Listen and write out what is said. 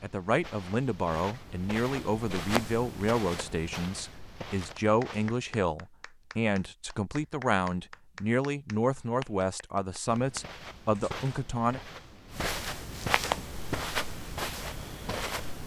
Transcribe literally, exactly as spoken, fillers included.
At the right of Lindaborough and nearly over the Reedville railroad stations is Joe English Hill, and to complete the round, nearly north-northwest are the summits of the Uncoton